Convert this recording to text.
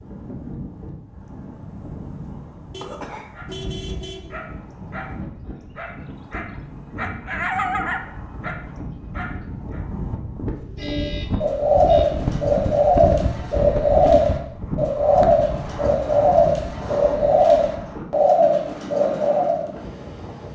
(no speech)